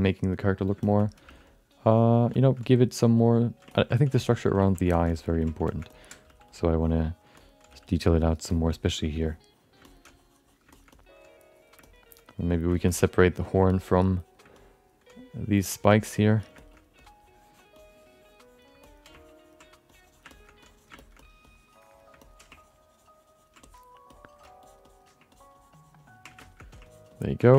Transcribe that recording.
making the character look more. You know, give it some more... I think the structure around the eye is very important. So I want to detail it out some more, especially here. And maybe we can separate the horn from these spikes here. There you go.